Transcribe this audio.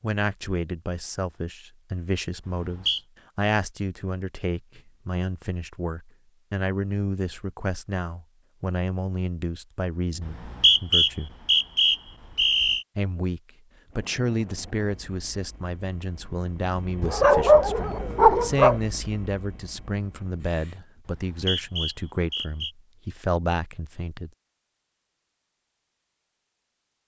when actuated by selfish and vicious motives. I asked you to undertake my unfinished work, and I renew this request now, when I am only induced by reason and virtue. I am weak, but surely the spirits who assist my vengeance will endow me with sufficient strength." Saying this, he endeavored to spring from the bed, but the exertion was too great for him. He fell back and fainted.